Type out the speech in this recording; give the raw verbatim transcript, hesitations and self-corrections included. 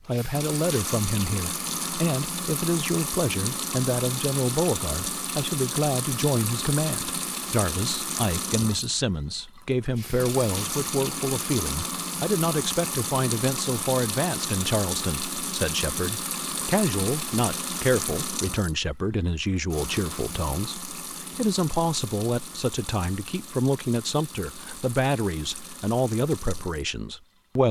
I have had a letter from him here, and if it is your pleasure and that of General Beauregard, I shall be glad to join his command." Jarvis, Ike, and Missus Simmons gave him farewells which were full of feeling. "I did not expect to find events so far advanced in Charleston," said Shepard. "Casual, not careful," returned Shepard in his usual cheerful tones. "It is impossible at such a time to keep from looking at Sumter, the batteries, and all the other preparations.